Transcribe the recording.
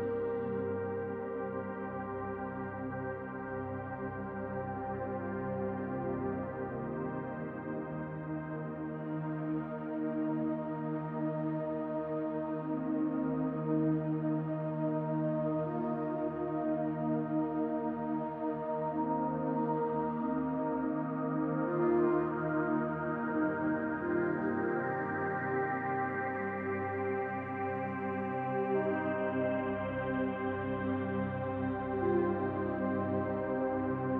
(no speech)